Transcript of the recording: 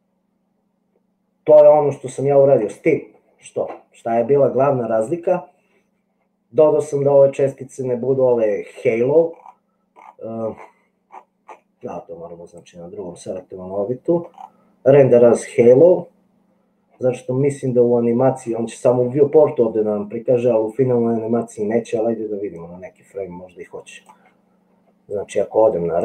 To je ono što sam ja uradio. S tim, šta je bila glavna razlika? Dodao sam da ove čestice ne budu ove halo. To moramo znači na drugom selektivnom obitu. Render as halo. Zato što mislim da u animaciji, on će samo u viewportu ovde da nam prikaže, ali u finalnoj animaciji neće, ali ajde da vidimo na neki frame, možda i hoće. Znači ako odem na